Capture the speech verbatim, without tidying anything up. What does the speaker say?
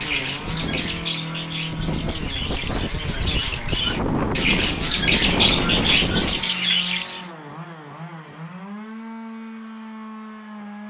(no speech)